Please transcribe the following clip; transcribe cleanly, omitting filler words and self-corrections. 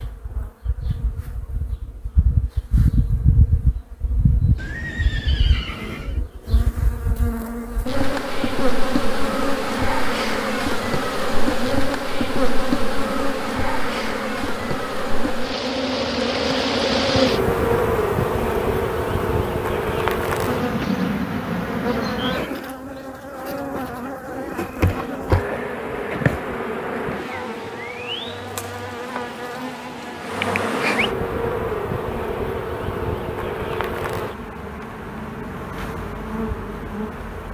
(no speech)